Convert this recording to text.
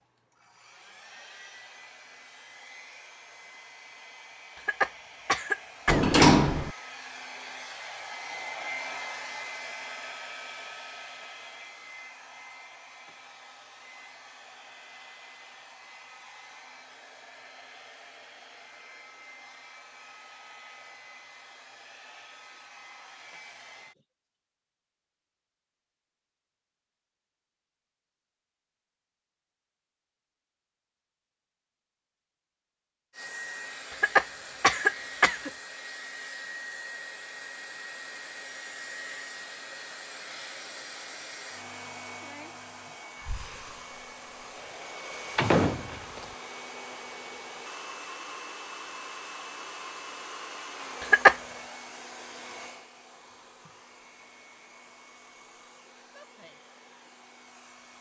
Okay.